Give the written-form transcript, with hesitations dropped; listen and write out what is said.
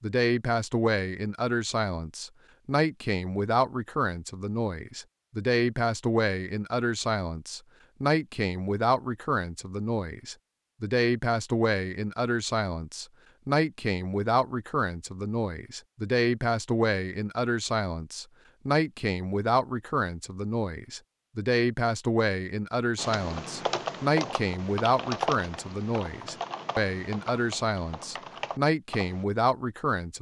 The day passed away in utter silence. Night came without recurrence of the noise. The day passed away in utter silence. Night came without recurrence of the noise. The day passed away in utter silence. Night came without recurrence of the noise. The day passed away in utter silence. Night came without recurrence of the noise. The day passed away in utter silence. Night came without recurrence of the noise. In utter silence. Night came without recurrence.